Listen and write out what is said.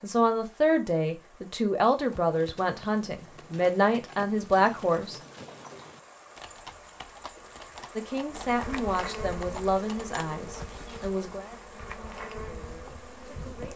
So on the third day the 2 elder brothers went hunting, Midnight on his black horse. The king sat and watched them with love in his eyes, and was glad to see them took great